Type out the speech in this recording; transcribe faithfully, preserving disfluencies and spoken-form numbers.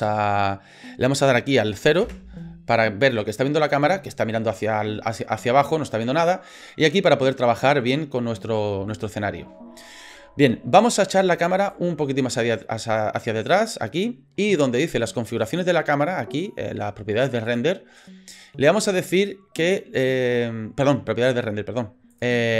a, le vamos a dar aquí al cero para ver lo que está viendo la cámara, que está mirando hacia, el, hacia, hacia abajo, no está viendo nada. Y aquí para poder trabajar bien con nuestro, nuestro escenario. Bien, vamos a echar la cámara un poquitín más hacia, hacia, hacia detrás, aquí. Y donde dice las configuraciones de la cámara, aquí, eh, las propiedades de render, le vamos a decir que... Eh, perdón, propiedades de render, perdón. Eh,